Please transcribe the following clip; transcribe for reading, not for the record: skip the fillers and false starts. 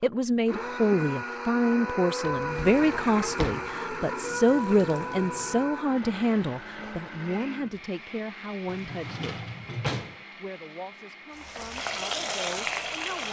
It was made wholly of fine porcelain, very costly, but so brittle and so hard to handle that one had to take care how one touched it. Where the waltzes come from, how they go, and how